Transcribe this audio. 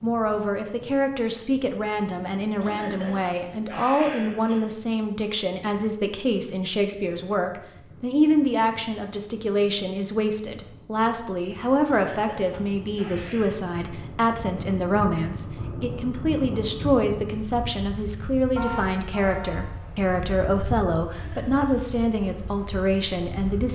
Moreover, if the characters speak at random and in a random way, and all in one and the same diction, as is the case in Shakespeare's work, then even the action of gesticulation is wasted. Lastly, however effective may be the suicide absent in the romance, it completely destroys the conception of his clearly defined character Othello, but notwithstanding its alteration and the